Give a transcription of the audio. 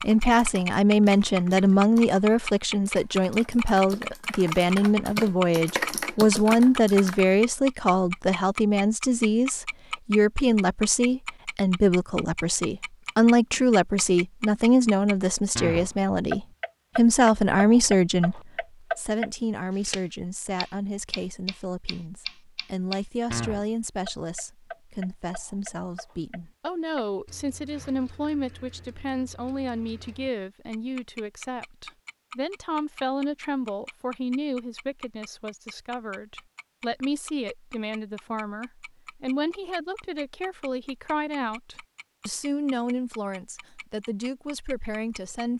In passing, I may mention that among the other afflictions that jointly compelled the abandonment of the voyage was one that is variously called the healthy man's disease, European leprosy, and biblical leprosy. Unlike true leprosy, nothing is known of this mysterious malady. Himself an army surgeon, 17 army surgeons sat on his case in the Philippines, and like the Australian specialists, confessed themselves beaten. Oh no, since it is an employment which depends only on me to give, and you to accept. Then Tom fell in a tremble, for he knew his wickedness was discovered. Let me see it, demanded the farmer, and when he had looked at it carefully, he cried out. It was soon known in Florence that the Duke was preparing to send